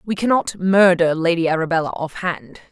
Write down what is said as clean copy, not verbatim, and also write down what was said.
We cannot murder Lady Arabella offhand.